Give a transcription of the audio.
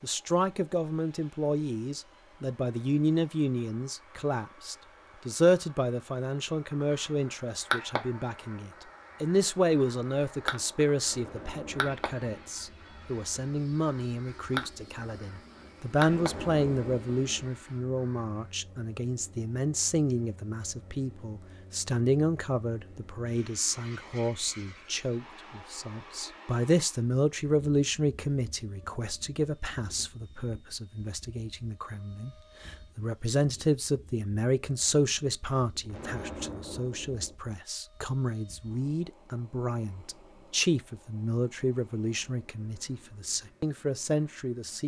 The strike of government employees, led by the Union of Unions, collapsed, deserted by the financial and commercial interests which had been backing it. In this way was unearthed the conspiracy of the Petrograd Cadets, who were sending money and recruits to Kaledin. The band was playing the Revolutionary Funeral March, and against the immense singing of the mass of people, standing uncovered, the paraders sang hoarsely, choked with sobs. By this the Military Revolutionary Committee requested to give a pass for the purpose of investigating the Kremlin. The representatives of the American Socialist Party attached to the Socialist Press, comrades Reed and Bryant, chief of the Military Revolutionary Committee for the second. For a century the